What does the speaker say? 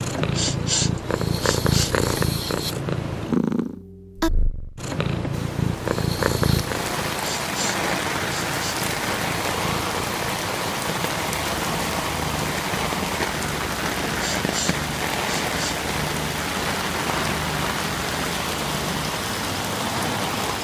(no speech)